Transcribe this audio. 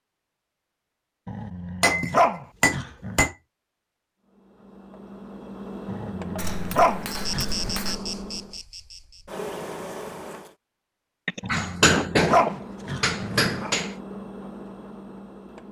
(no speech)